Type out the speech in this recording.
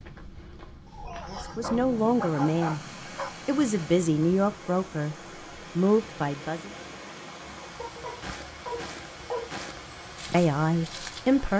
This was no longer a man. It was a busy New York broker, moved by buzzing AI, imperfect.